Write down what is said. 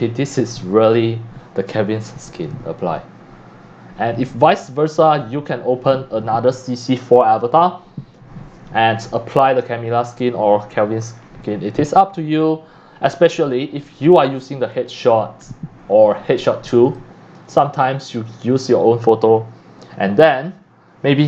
this is really the Kevin's skin apply. And if vice versa, you can open another CC4 avatar and apply the Camilla skin or Kevin's skin. It is up to you, especially if you are using the headshot or headshot tool. Sometimes you use your own photo and then maybe